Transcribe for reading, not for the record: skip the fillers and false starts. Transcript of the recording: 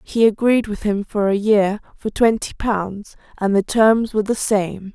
He agreed with him for a year for £20, and the terms were the same.